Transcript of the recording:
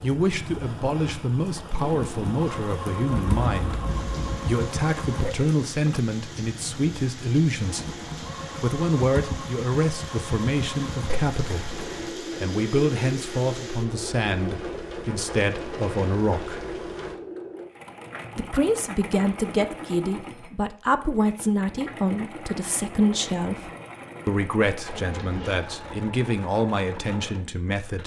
You wish to abolish the most powerful motor of the human mind. You attack the paternal sentiment in its sweetest illusions. With one word, you arrest the formation of capital, and we build henceforth upon the sand instead of on a rock. The prince began to get giddy, but up went Snati on to the second shelf. I regret, gentlemen, that in giving all my attention to method